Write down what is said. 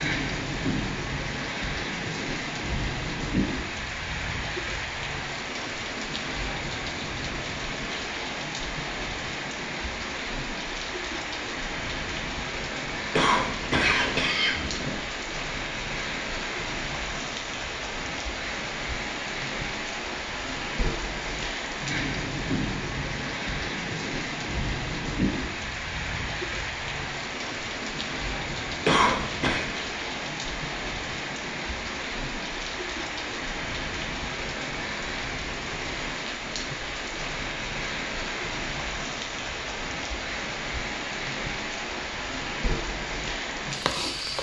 (no speech)